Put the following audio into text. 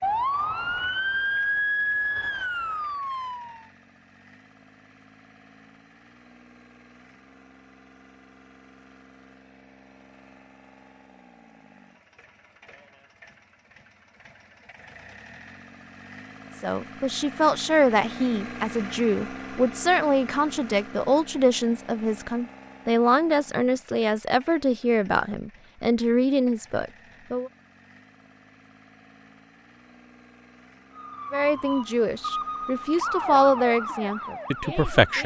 But she felt sure that he, as a Jew, would certainly contradict the old traditions of his country. They longed as earnestly as ever to hear about him, and to read in his book. But everything Jewish refused to follow their example to perfection.